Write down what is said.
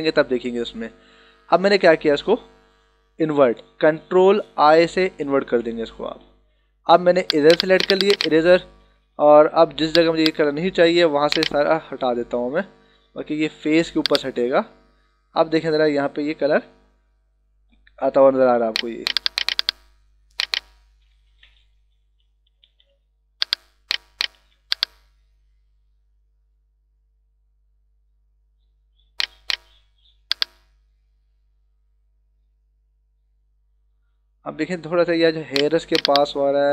तब देखेंगे उसमें। अब मैंने क्या किया, इसको इन्वर्ट, कंट्रोल I से इन्वर्ट कर देंगे इसको आप। अब मैंने इरेजर सेलेक्ट कर लिए, इरेजर, और अब जिस जगह मुझे ये कलर नहीं चाहिए वहाँ से सारा हटा देता हूँ मैं, बाकी ये फेस के ऊपर से हटेगा। अब देखें ज़रा यहाँ पे ये कलर आता हुआ नज़र आ रहा है आपको, ये अब देखें थोड़ा सा यह जो हेयर्स के पास हो रहा है